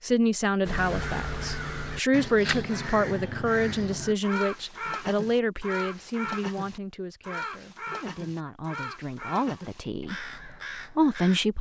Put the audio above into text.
Sidney sounded Halifax. Shrewsbury took his part with a courage and decision which, at a later period, seemed to be wanting to his character. Mother did not always drink all of the tea. Often she